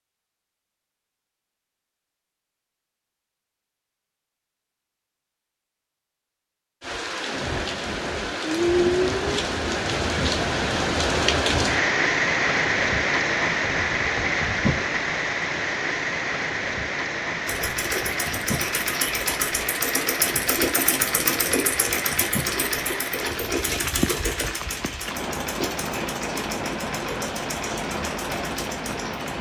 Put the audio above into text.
(no speech)